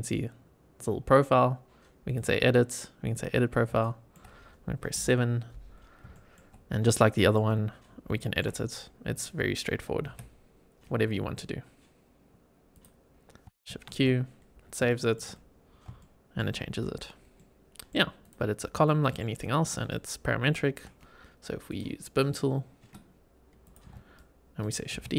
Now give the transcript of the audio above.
see it's a little profile. We can say edit. We can say edit profile. I'm going to press 7. And just like the other one, we can edit it. It's very straightforward. Whatever you want to do. Shift Q, it saves it, and it changes it. Yeah, but it's a column like anything else, and it's parametric. So if we use BIM tool, and we say Shift E,